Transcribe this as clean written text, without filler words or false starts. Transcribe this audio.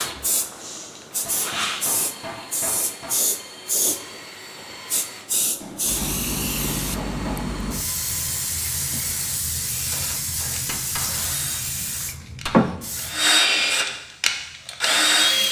(no speech)